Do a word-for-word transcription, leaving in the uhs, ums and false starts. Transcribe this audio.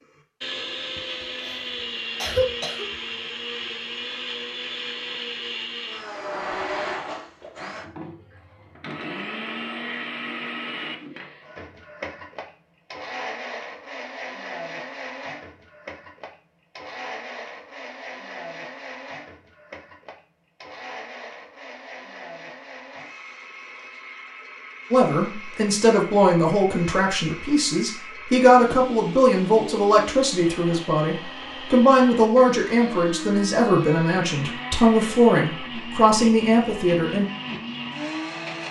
However, instead of blowing the whole contraption to pieces, he got a couple of billion volts of electricity through his body, combined with a larger amperage than has ever been imagined. Tongue of flooring, crossing the amphitheater and